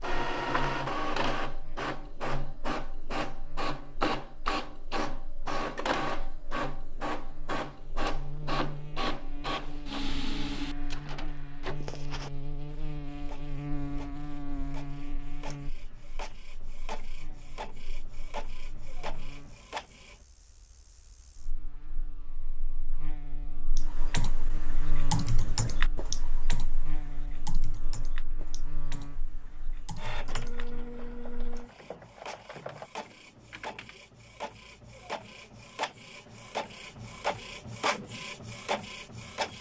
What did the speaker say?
(no speech)